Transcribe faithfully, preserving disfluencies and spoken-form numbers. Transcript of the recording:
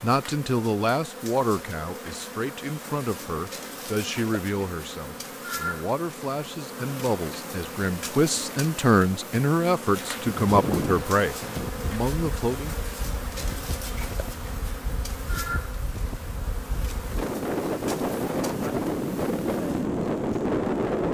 Not until the last water cow is straight in front of her does she reveal herself, and the water flashes and bubbles as Grim twists and turns in her efforts to come up with her prey. Among the floating